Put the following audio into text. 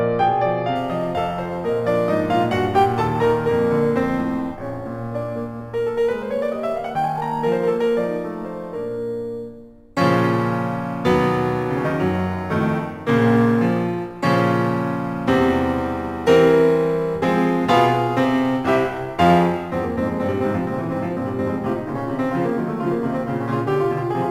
(no speech)